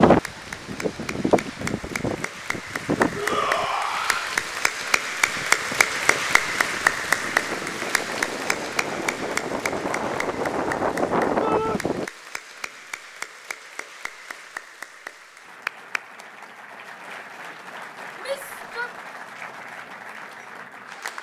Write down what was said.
(no speech)